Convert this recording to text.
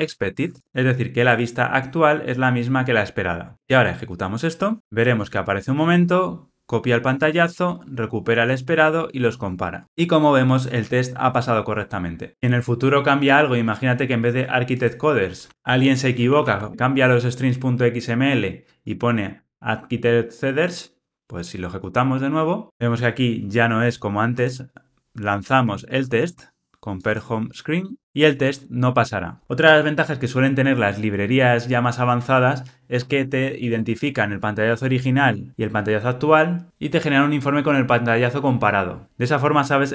expected, es decir, que la vista actual es la misma que la esperada. Y ahora ejecutamos esto, veremos que aparece un momento, copia el pantallazo, recupera el esperado y los compara. Y como vemos, el test ha pasado correctamente. Si en el futuro cambia algo, imagínate que en vez de Architect Coders, alguien se equivoca, cambia los strings.xml y pone Architect Coders, pues si lo ejecutamos de nuevo, vemos que aquí ya no es como antes, lanzamos el test, compare home screen, y el test no pasará. Otra de las ventajas que suelen tener las librerías ya más avanzadas es que te identifican el pantallazo original y el pantallazo actual y te generan un informe con el pantallazo comparado. De esa forma sabes